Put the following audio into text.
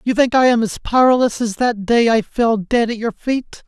You think I am as powerless as that day I fell dead at your feet?